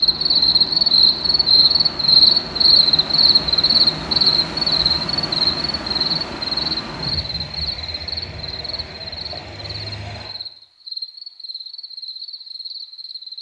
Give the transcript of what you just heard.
(no speech)